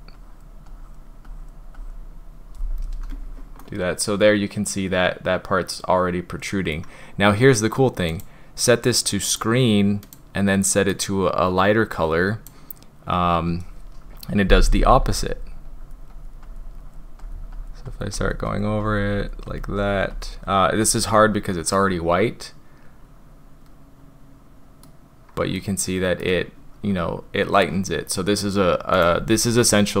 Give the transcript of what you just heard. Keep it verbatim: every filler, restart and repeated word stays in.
do that. So there you can see that that part's already protruding. Now here's the cool thing. Set this to screen and then set it to a, a lighter color, um, and it does the opposite. So if I start going over it like that, uh, this is hard because it's already white, but you can see that it, you know, it lightens it. So this is a, a this is essentially